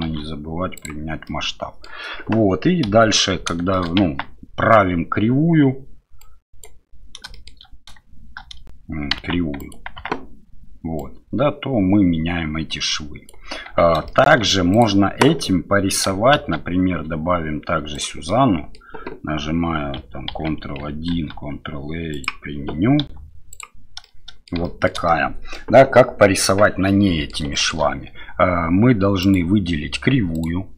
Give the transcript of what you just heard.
не забывать применять масштаб. Вот, и дальше, когда правим кривую, вот, да, то мы меняем эти швы. Также можно этим порисовать, например, добавим также Сюзанну, нажимаю там Ctrl-1, Ctrl-A, применю. Вот такая, да, как порисовать на ней этими швами. Мы должны выделить кривую,